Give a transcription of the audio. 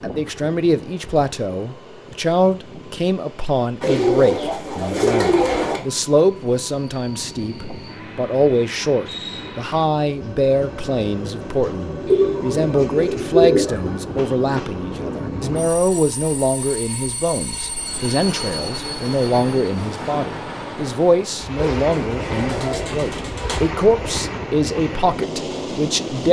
At the extremity of each plateau, the child came upon a break in the ground. The slope was sometimes steep, but always short. The high, bare plains of Portland resemble great flagstones overlapping each other. His marrow was no longer in his bones. His entrails were no longer in his body. His voice no longer in his throat. A corpse is a pocket which